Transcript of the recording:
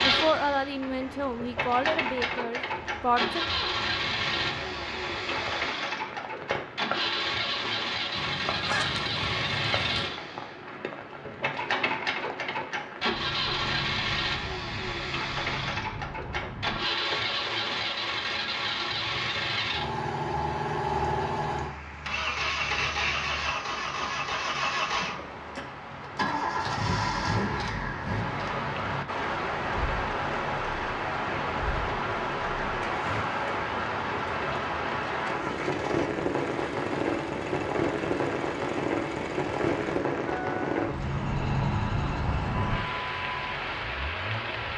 Before Aladdin went home, he called a baker, bought the